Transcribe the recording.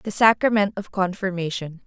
The Sacrament of Confirmation.